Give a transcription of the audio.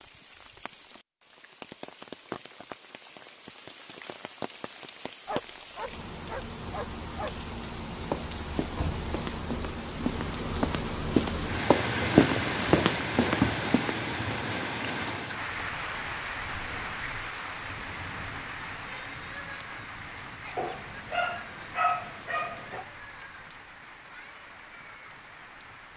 (no speech)